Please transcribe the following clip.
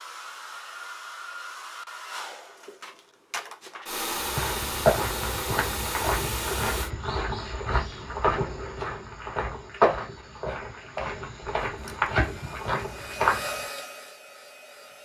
(no speech)